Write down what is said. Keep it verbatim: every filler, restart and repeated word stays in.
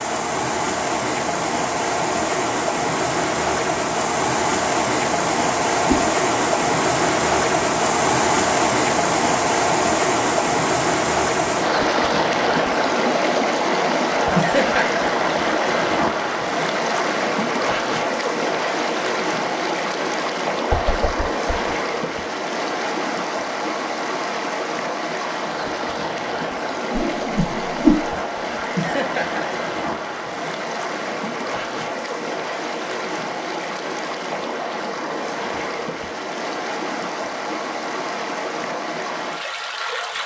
(no speech)